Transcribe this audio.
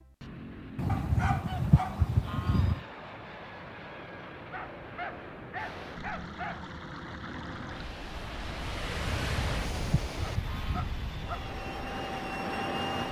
(no speech)